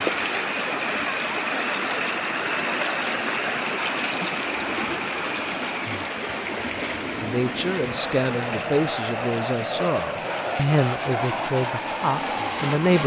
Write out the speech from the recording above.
Nature and scanning the faces of those I saw. A hen overkilled the cock in the neighborhood.